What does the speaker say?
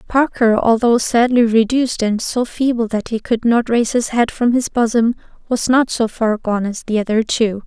Parker, although sadly reduced and so feeble that he could not raise his head from his bosom, was not so far gone as the other two.